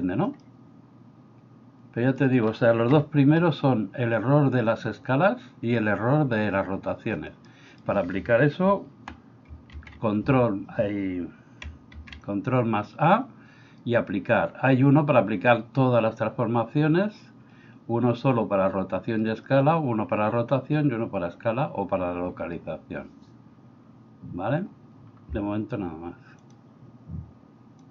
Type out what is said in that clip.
¿no? Pero ya te digo, o sea, los dos primeros son el error de las escalas y el error de las rotaciones. Para aplicar eso, control más A y aplicar. Hay uno para aplicar todas las transformaciones, uno solo para rotación y escala, uno para rotación y uno para escala o para la localización. ¿Vale? De momento nada más.